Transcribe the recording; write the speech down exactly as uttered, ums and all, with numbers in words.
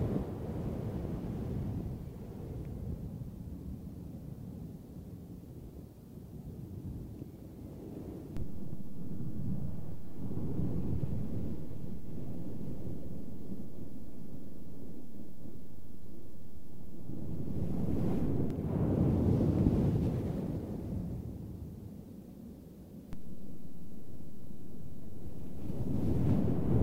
(no speech)